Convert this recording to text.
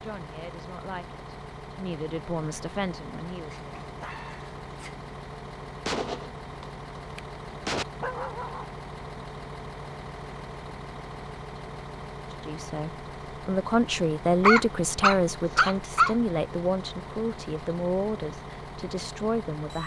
John here does not like it. Neither did poor Mr. Fenton when he was here. Do so. On the contrary, their ludicrous terrors would tend to stimulate the wanton cruelty of the marauders, to destroy them with the